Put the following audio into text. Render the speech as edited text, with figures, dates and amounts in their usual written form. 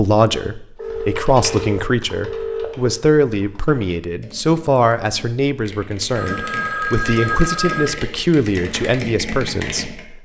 lodger, a cross-looking creature who was thoroughly permeated, so far as her neighbors were concerned, with the inquisitiveness peculiar to envious persons,